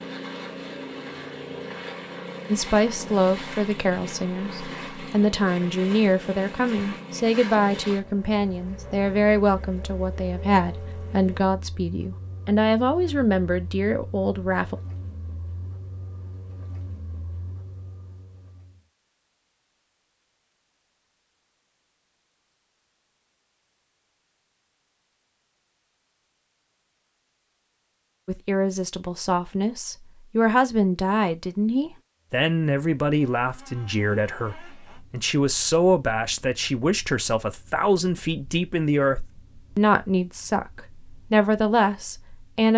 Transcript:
The spiced loaf for the carol singers, and the time drew near for their coming. Say good-bye to your companions. They are very welcome to what they have had, and God speed you. And I have always remembered dear old Raffles. With irresistible softness, "Your husband died, didn't he?" Then everybody laughed and jeered at her, and she was so abashed that she wished herself 1,000 feet deep in the earth. Not need suck. Nevertheless, Anna